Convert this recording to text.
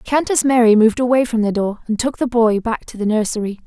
Countess Mary moved away from the door and took the boy back to the nursery.